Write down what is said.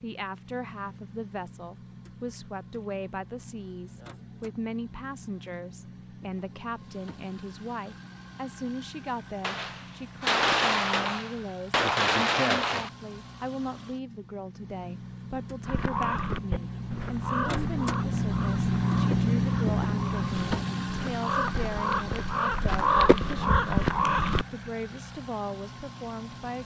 The after half of the vessel was swept away by the seas, with many passengers, and the captain and his wife, as soon as she got there, she crouched down among the willows and said softly, "I will not leave the girl today, but will take her back with me," and sinking beneath the surface, she drew the girl after her. Tales of daring that are talked of by the fisher folk. The bravest of all was performed by a